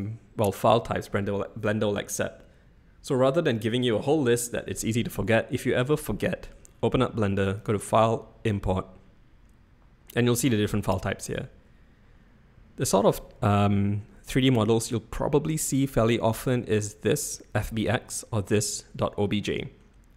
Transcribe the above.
file types Blender will accept. So rather than giving you a whole list that it's easy to forget, if you ever forget, open up Blender, go to File, Import, and you'll see the different file types here. The sort of 3D models you'll probably see fairly often is this FBX or this .obj.